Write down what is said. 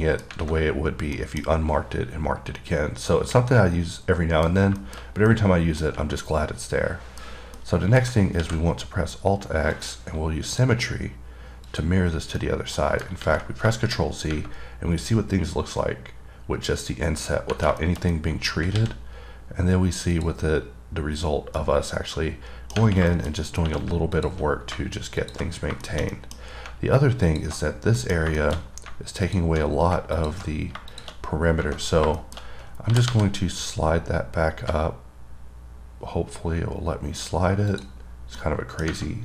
it the way it would be if you unmarked it and marked it again. So it's something I use every now and then, but every time I use it, I'm just glad it's there. So the next thing is we want to press Alt-X, and we'll use symmetry to mirror this to the other side. In fact, we press Ctrl-Z, and we see what things looks like with just the inset without anything being treated. And then we see with it the result of us actually going in and just doing a little bit of work to just get things maintained. The other thing is that this area is taking away a lot of the perimeter. So I'm just going to slide that back up. Hopefully it will let me slide it. It's kind of a crazy